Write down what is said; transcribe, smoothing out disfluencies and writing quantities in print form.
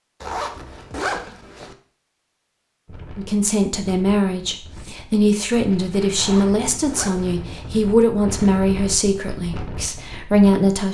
and consent to their marriage. Then he threatened that if she molested Sonia, he would at once marry her secretly. Ring out, Natasha.